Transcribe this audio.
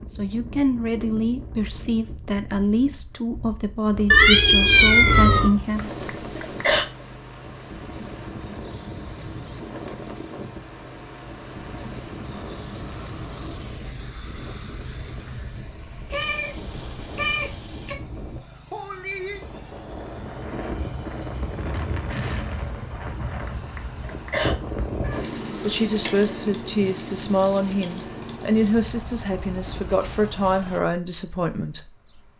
So you can readily perceive that at least 2 of the bodies which your soul has inhabited But she dispersed her tears to smile on him, and in her sister's happiness forgot for a time her own disappointment.